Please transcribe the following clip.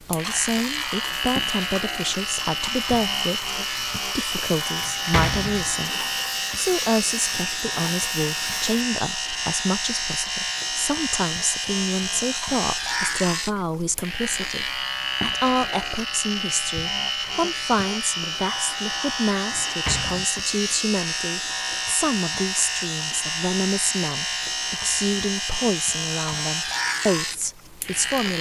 All the same, if bad-tempered officials are to be dealt with, difficulties might have arisen. So Ursus kept the honest wolf chained up as much as possible. Sometimes the king went so far as to avow his complicity. At all epochs in history, one finds in the vast liquid mass which constitutes humanity some of these streams of venomous men, exuding poison around them. Oaths, its formula